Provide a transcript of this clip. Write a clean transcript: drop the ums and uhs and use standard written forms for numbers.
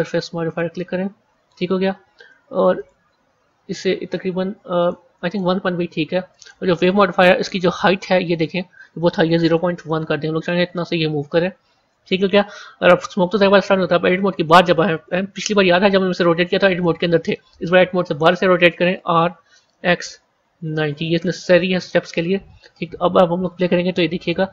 Surface modifier click करें, ठीक हो गया। और इससे तकरीबन आई थिंक 1 पॉइंट भी ठीक है। और जो वेव मॉडिफायर इसकी जो हाइट है ये देखें वो था ये 0.1 कर दें, हम लोग चाहेंगे इतना से ये मूव करें, ठीक है क्या। और अब स्मोक तो स्टार्ट होता है एडिट मोड की बाद जब आए, पिछली बार याद है जब हमने इसे रोटेट किया था एडिट मोड के अंदर थे, इस बार एडिट मोड से बाहर से रोटेट करें RX90, ये नेसेसरी है स्टेप्स के लिए, ठीक। अब हम लोग प्ले करेंगे तो ये देखिएगा